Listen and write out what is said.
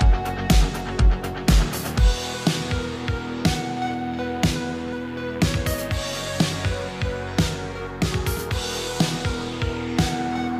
(no speech)